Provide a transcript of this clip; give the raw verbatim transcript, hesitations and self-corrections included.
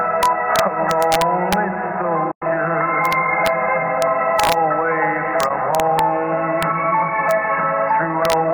(no speech)